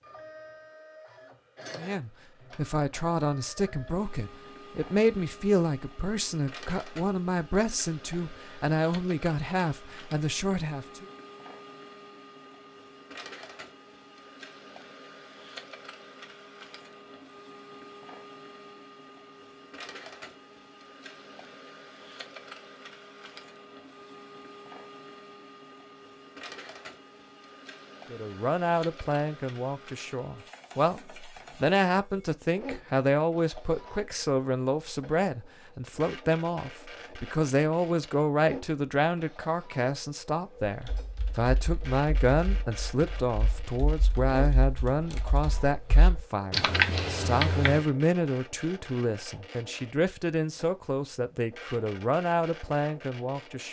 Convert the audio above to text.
Damn, if I trod on a stick and broke it, it made me feel like a person had cut one of my breaths in two, and I only got half, and the short half too. Could have run out a plank and walked ashore. Well, then I happened to think how they always put quicksilver in loaves of bread and float them off, because they always go right to the drowned carcass and stop there. So I took my gun and slipped off towards where I had run across that campfire, stopping every minute or two to listen. And she drifted in so close that they could have run out a plank and walked ashore.